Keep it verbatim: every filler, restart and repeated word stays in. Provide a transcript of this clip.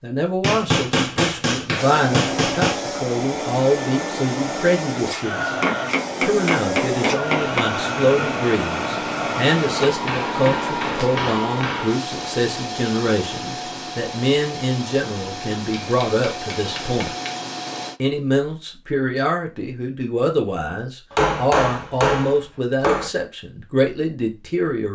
There never was such a passionate, violent, consecrated, all-deep-seated prejudices. True enough, it is only by slow degrees, and a system of culture prolonged through successive generations, that men in general can be brought up to this point. Any mental superiority who do otherwise are, almost without exception, greatly deteriorated